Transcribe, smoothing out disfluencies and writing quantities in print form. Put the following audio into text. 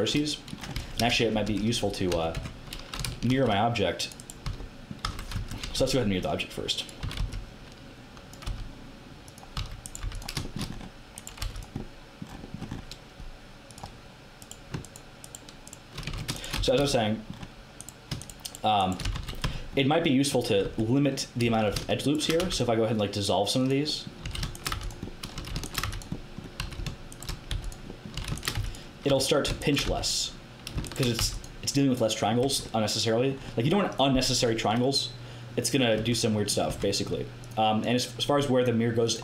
vertices. And actually, it might be useful to mirror my object. So let's go ahead and mirror the object first. So as I was saying, it might be useful to limit the amount of edge loops here. So if I go ahead and like dissolve some of these, it'll start to pinch less because it's dealing with less triangles unnecessarily. Like you don't want unnecessary triangles. It's gonna do some weird stuff basically. And as far as where the mirror goes